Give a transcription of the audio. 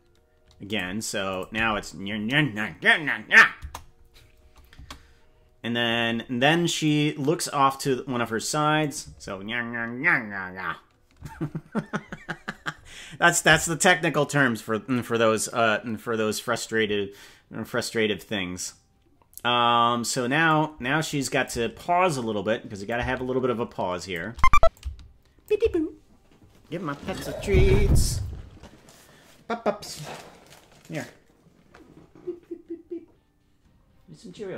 again. So now it's and then she looks off to one of her sides. So that's the technical terms for those frustrated things. So now she's got to pause a little bit, because you got to have a little bit of a pause here. Beep-beep-boo. Give my pets a treats. Pup-pups. Here. Need some Cheerios.